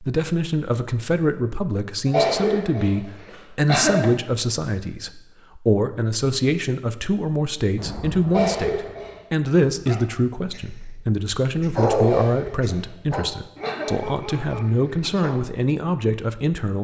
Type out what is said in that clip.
The definition of a confederate republic seems simply to be an assemblage of societies, or an association of two or more states into one state. And this is the true question, and the discussion of which we are at present interested. It ought to have no concern with any object of internal